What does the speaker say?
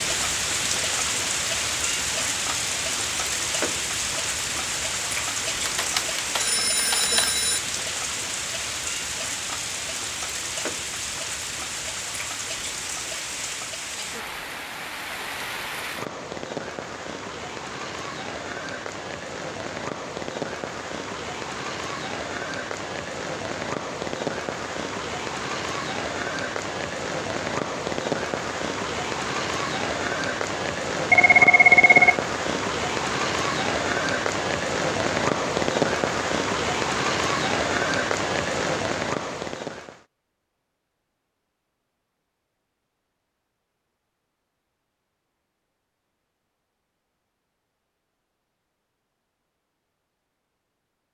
(no speech)